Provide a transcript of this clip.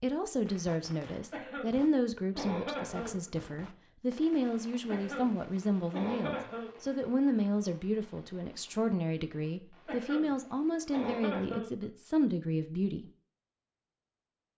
It also deserves notice that in those groups in which the sexes differ, the females usually somewhat resemble the males, so that when the males are beautiful to an extraordinary degree, the females almost invariably exhibit some degree of beauty.